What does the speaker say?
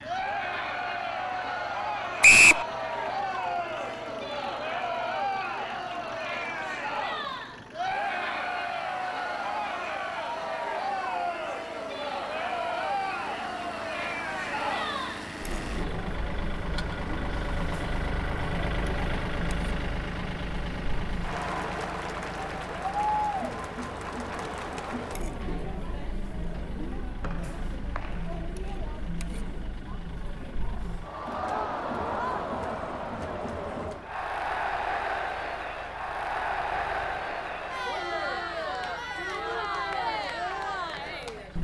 (no speech)